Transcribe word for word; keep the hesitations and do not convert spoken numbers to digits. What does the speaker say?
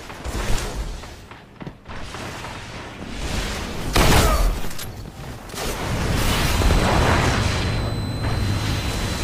(no speech)